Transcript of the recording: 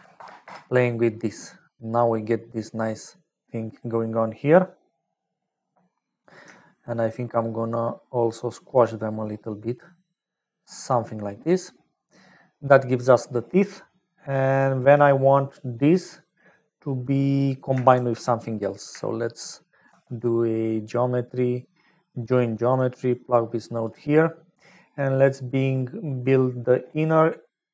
playing with this. Now we get this nice thing going on here. And I think I'm gonna also squash them a little bit, something like this. That gives us the teeth, and then I want this to be combined with something else. So let's do a geometry, join geometry, plug this node here, and let's build the inner